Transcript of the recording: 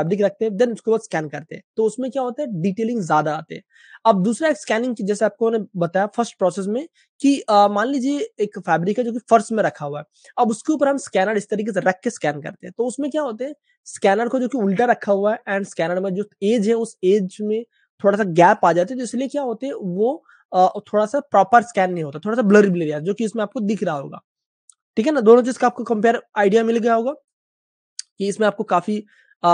Fabric रखते हैं, then उसके बाद स्कैन करते हैं, तो उसमें क्या होता है डिटेलिंग ज्यादा आते हैं। अब दूसरा एक स्कैनिंग की, जैसे आपको मैंने बताया फर्स्ट प्रोसेस में कि मान लीजिए एक फैब्रिक है जो कि फर्श में रखा हुआ है, अब उसके ऊपर हम स्कैनर इस तरीके से रख के स्कैन करते हैं, तो उसमें क्या होते हैं स्कैनर को जो कि उल्टा रखा हुआ है एंड स्कैनर में जो एज है उस एज में थोड़ा सा गैप आ जाते हैं, इसलिए क्या होते हैं वो थोड़ा सा प्रॉपर स्कैन नहीं होता, थोड़ा सा ब्लरी ब्लरी जो कि इसमें आपको दिख रहा होगा। ठीक है ना, दोनों चीज का आपको कंपेयर आइडिया मिल गया होगा कि इसमें आपको काफी